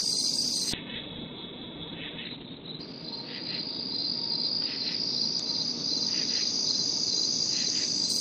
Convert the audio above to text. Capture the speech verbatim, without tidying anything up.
(no speech)